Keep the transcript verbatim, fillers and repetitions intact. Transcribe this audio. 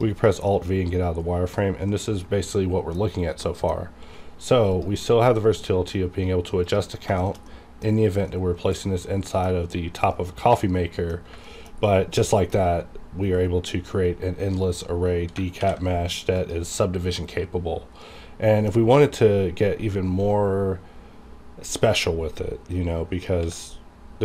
we can press Alt V and get out of the wireframe, and this is basically what we're looking at so far. So we still have the versatility of being able to adjust a count in the event that we're placing this inside of the top of a coffee maker, but just like that, we are able to create an endless array decap mesh that is subdivision capable. And if we wanted to get even more special with it, you know, because